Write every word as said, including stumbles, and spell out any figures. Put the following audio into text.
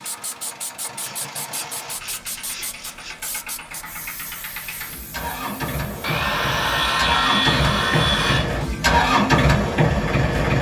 (no speech)